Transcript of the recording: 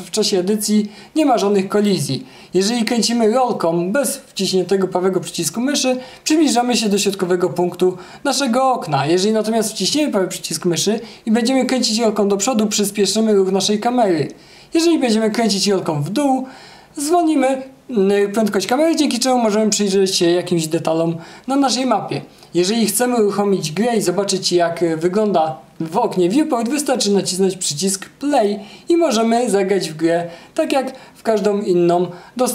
w czasie edycji nie ma żadnych kolizji. Jeżeli kręcimy rolką bez wciśniętego prawego przycisku myszy, przybliżamy się do środkowego punktu naszego okna. Jeżeli natomiast wciśniemy prawy przycisk myszy i będziemy kręcić rolką do przodu, przyspieszymy ruch naszej kamery. Jeżeli będziemy kręcić rolką w dół, zwolnimy prędkość kamery, dzięki czemu możemy przyjrzeć się jakimś detalom na naszej mapie. Jeżeli chcemy uruchomić grę i zobaczyć, jak wygląda w oknie Viewport, wystarczy nacisnąć przycisk Play i możemy zagrać w grę tak jak w każdą inną dostępną.